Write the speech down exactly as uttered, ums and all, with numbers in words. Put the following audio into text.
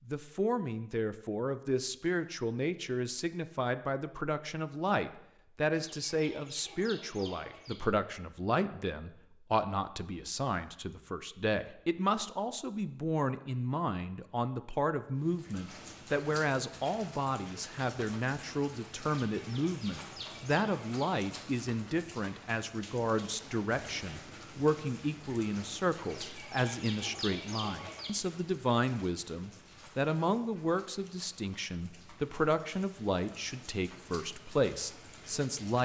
The forming, therefore, of this spiritual nature is signified by the production of light, that is to say, of spiritual light. The production of light, then, ought not to be assigned to the first day. It must also be borne in mind on the part of movement that whereas all bodies have their natural determinate movement, that of light is indifferent as regards direction, working equally in a circle as in a straight line. Hence of the divine wisdom, that among the works of distinction, the production of light should take first place, since light